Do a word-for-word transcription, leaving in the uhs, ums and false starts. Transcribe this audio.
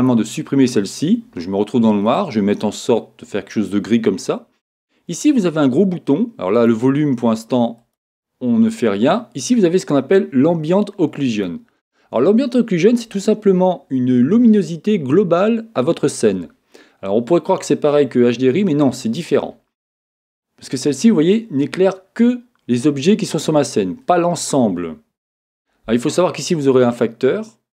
de supprimer celle-ci, je me retrouve dans le noir, je vais mettre en sorte de faire quelque chose de gris comme ça. Ici, vous avez un gros bouton. Alors là, le volume, pour l'instant, on ne fait rien. Ici, vous avez ce qu'on appelle l'ambient occlusion. Alors l'ambient occlusion, c'est tout simplement une luminosité globale à votre scène. Alors on pourrait croire que c'est pareil que H D R I, mais non, c'est différent. Parce que celle-ci, vous voyez, n'éclaire que les objets qui sont sur ma scène, pas l'ensemble. Alors il faut savoir qu'ici, vous aurez un facteur.